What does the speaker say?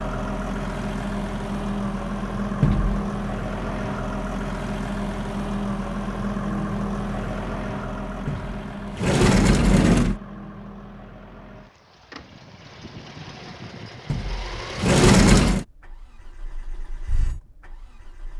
(no speech)